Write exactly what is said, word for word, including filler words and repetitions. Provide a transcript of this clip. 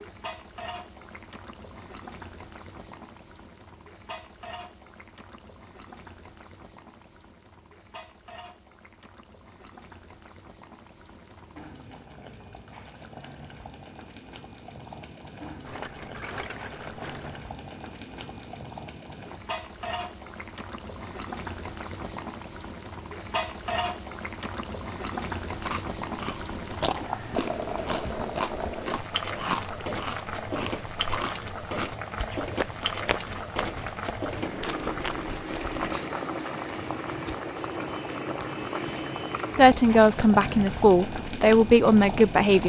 Certain girls come back in the fall. They will be on their good behaviour